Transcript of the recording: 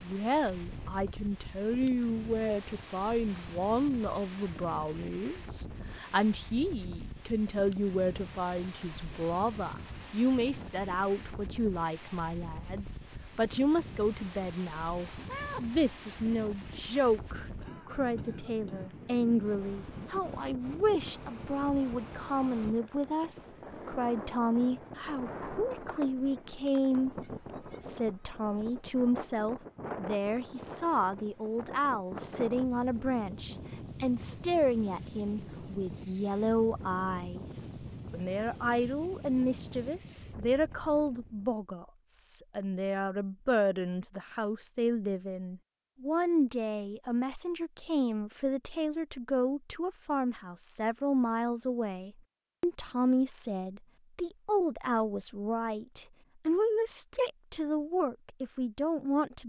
Well, I can tell you where to find one of the brownies, and he can tell you where to find his brother. You may set out what you like, my lads, but you must go to bed now. This is no joke, cried the tailor angrily. How I wish a brownie would come and live with us, cried Tommy. How quickly we came, said Tommy to himself. There he saw the old owl sitting on a branch and staring at him with yellow eyes. When they are idle and mischievous, they are called boggarts, and they are a burden to the house they live in. One day a messenger came for the tailor to go to a farmhouse several miles away. And Tommy said, "The old owl was right, and we must stick to the work if we don't want to